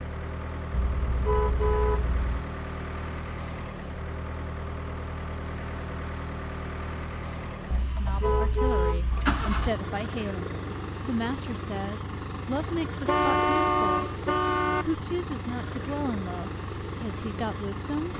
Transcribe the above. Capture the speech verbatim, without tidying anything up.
That's Naval Artillery instead of by hailing. The master says, love makes the spot beautiful. Who chooses not to dwell in love? Has he got wisdom?